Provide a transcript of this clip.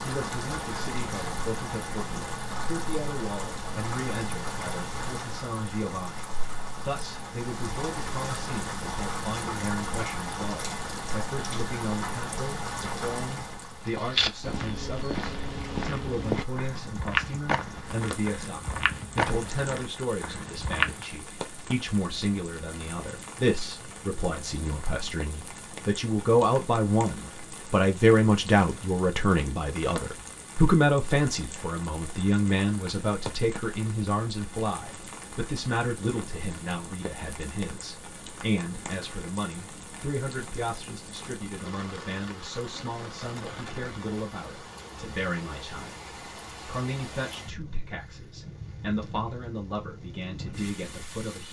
He looked to meet the city by the fortress of Fortuna, through the outer wall, and re-entered by the Porta San Giovanni. Thus, they would behold the Colosseum and get finding their impression as well, by first looking on the Capitol, the Forum, the Arch of Septime Severus, the Temple of Antonius and Faustina, and the Via Sacra. They told 10 other stories of this bandit chief, each more singular than the other. This, replied Signor Pastrini, that you will go out by one, but I very much doubt your returning by the other. Cucumetto fancied for a moment the young man was about to take her in his arms and fly, but this mattered little to him now Rita had been his. And, as for the money, 300 piastres distributed among the band was so small a sum that he cared little about it. To bury my child. Carlini fetched 2 pickaxes, and the father and the lover began to dig at the foot of a